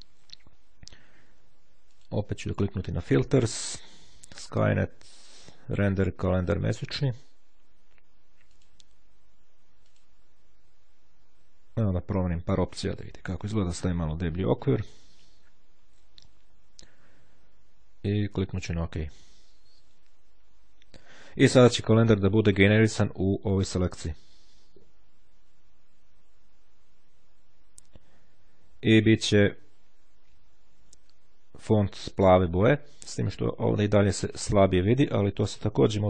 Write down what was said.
Opet ću da kliknuti na Filters, Skynet, Render kalendar mesečni. Da promenim par opcija da vidite kako izgleda, stavim malo deblji okvir. I kliknut ću na OK. I sada će kalendar da bude generisan u ovoj selekciji. I bit će font plave boje, s tim što ovdje i dalje se slabije vidi, ali to se također može